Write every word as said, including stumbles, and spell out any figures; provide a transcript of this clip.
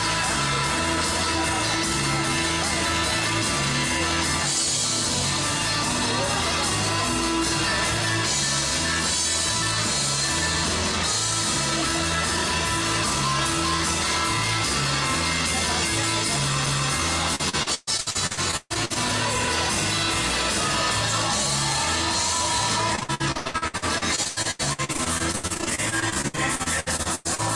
(no speech)